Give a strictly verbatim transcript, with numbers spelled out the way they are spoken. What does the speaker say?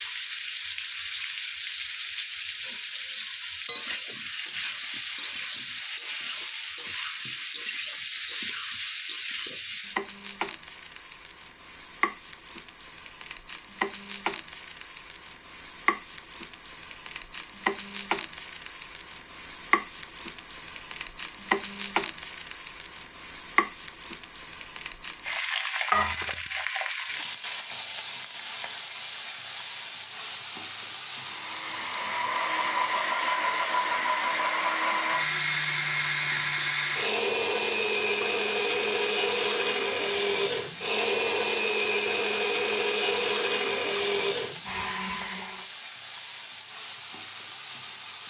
(no speech)